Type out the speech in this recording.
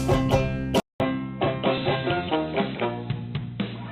(no speech)